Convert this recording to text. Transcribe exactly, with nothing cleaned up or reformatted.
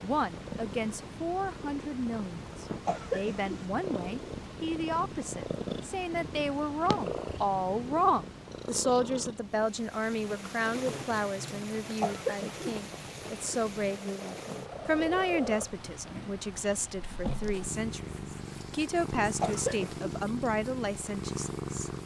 One against four hundred millions. They bent one way, he the opposite, saying that they were wrong, all wrong. The soldiers of the Belgian army were crowned with flowers when reviewed by the king that so bravely led them. From an iron despotism, which existed for three centuries, Quito passed to a state of unbridled licentiousness.